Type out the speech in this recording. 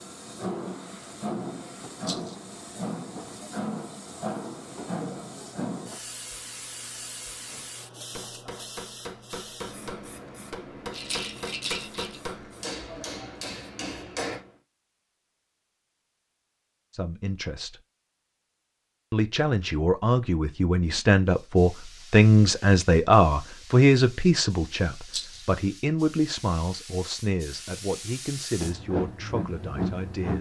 Some interest. Challenge you or argue with you when you stand up for things as they are, for he is a peaceable chap, but he inwardly smiles or sneers at what he considers your troglodyte ideas.